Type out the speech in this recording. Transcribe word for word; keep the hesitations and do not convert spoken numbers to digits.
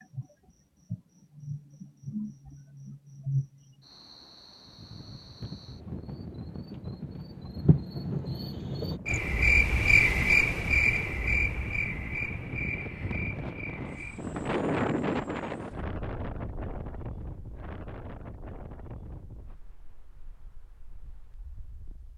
(no speech)